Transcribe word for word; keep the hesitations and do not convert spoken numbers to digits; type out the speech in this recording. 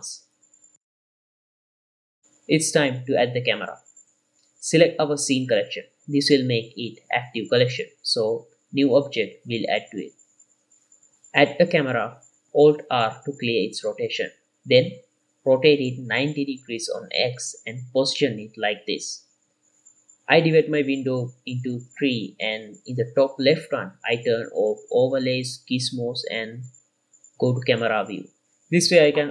It's time to add the camera. Select our scene collection. This will make it active collection, so new object will add to it. Add a camera, Alt R to clear its rotation. Then rotate it ninety degrees on X and position it like this. I divide my window into three, and in the top left one I turn off overlays, gizmos and go to camera view. This way I can